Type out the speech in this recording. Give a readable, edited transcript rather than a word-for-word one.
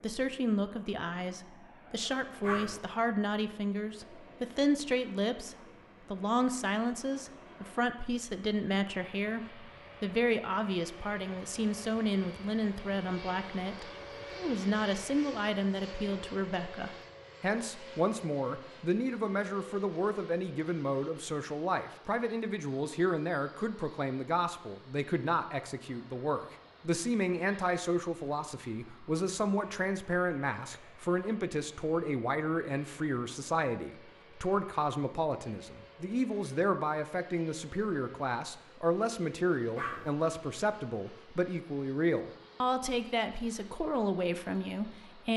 The searching look of the eyes, the sharp voice, the hard knotty fingers, the thin straight lips, the long silences, the front piece that didn't match her hair, the very obvious parting that seemed sewn in with linen thread on black net. There was not a single item that appealed to Rebecca. Hence, once more, the need of a measure for the worth of any given mode of social life. Private individuals here and there could proclaim the gospel. They could not execute the work. The seeming anti-social philosophy was a somewhat transparent mask for an impetus toward a wider and freer society, toward cosmopolitanism. The evils thereby affecting the superior class are less material and less perceptible, but equally real. I'll take that piece of coral away from you,